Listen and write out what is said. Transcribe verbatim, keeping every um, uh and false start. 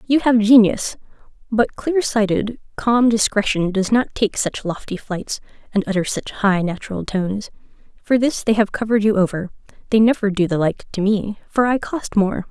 You have genius, but clear-sighted, calm discretion does not take such lofty flights and utter such high natural tones. For this they have covered you over. They never do the like to me, for I cost more.